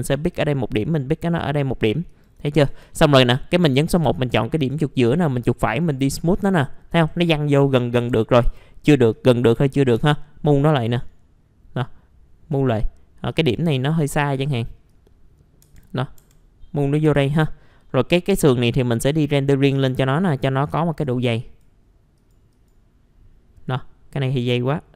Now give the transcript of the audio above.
sẽ pick ở đây 1 điểm, mình pick nó ở đây 1 điểm. Thấy chưa? Xong rồi nè, cái mình nhấn số 1, mình chọn cái điểm chuột giữa nè, mình chuột phải mình đi smooth nó nè. Thấy không? Nó văng vô gần được rồi. Chưa được, gần được hay chưa được ha. Move nó lại nè. Đó. Move lại. Cái điểm này nó hơi xa chẳng hạn. Đó. Move nó vô đây ha. Rồi cái sườn này thì mình sẽ đi rendering lên cho nó nè, cho nó có một cái độ dày. Đó, cái này thì dày quá.